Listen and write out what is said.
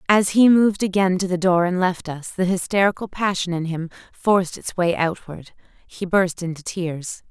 As he moved again to the door and left us, the hysterical passion in him forced its way outward. He burst into tears.